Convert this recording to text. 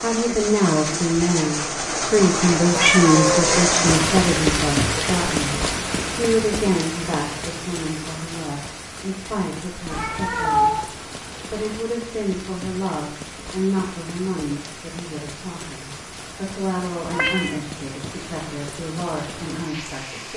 I need them now of 2 men. 3 from those teams with which he covered himself at Scotland. He would again come back to the plan for her love, and fight her past suffering. But it would have been for her love, and not for her money, that he would have taught her. A collateral and uneducated, to prepare to a large and unexpected